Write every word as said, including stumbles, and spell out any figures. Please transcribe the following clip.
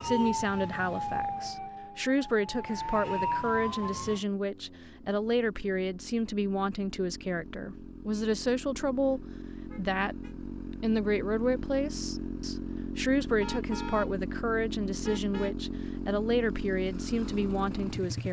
Sidney sounded Halifax. Shrewsbury took his part with a courage and decision which, at a later period, seemed to be wanting to his character. Was it a social trouble that, in the Great Roadway Place? Shrewsbury took his part with a courage and decision which, at a later period, seemed to be wanting to his character.